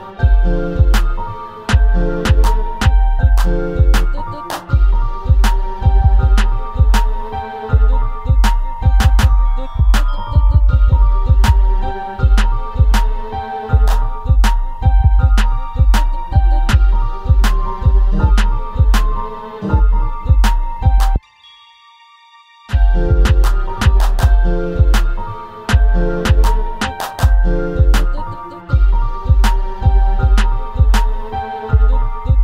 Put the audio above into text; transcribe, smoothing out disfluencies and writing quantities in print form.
(no speech)